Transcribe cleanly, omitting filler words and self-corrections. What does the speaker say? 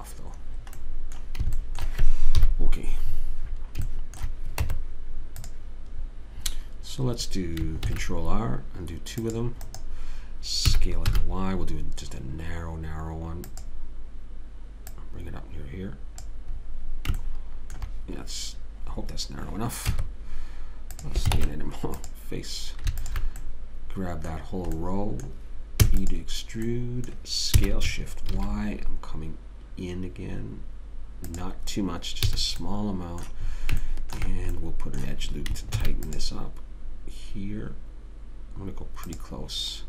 after. Okay. So let's do Control R and do 2 of them. Scale it to Y. We'll do just a narrow one. Bring it up near here. Yeah, I hope that's narrow enough. Let's get in him face. Grab that whole row. E to extrude. Scale Shift Y. I'm coming in again. Not too much, just a small amount. And we'll put an edge loop to tighten this up here. I'm going to go pretty close.